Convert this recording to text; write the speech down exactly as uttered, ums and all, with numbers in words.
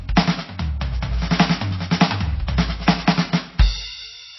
(no speech)